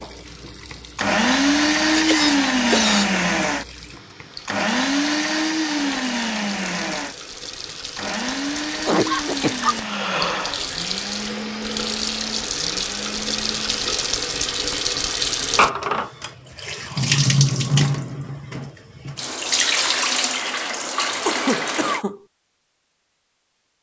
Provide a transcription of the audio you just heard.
(no speech)